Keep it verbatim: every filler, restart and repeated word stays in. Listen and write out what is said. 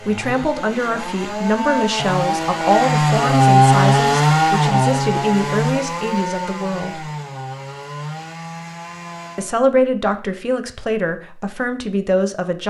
We trampled under our feet numberless shells of all the forms and sizes which existed in the earliest ages of the world. The celebrated Doctor Felix Plater affirmed to be those of a